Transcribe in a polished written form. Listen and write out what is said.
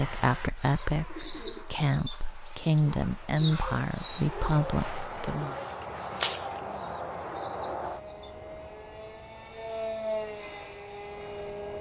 after epic, camp, kingdom, empire, republic, democracy.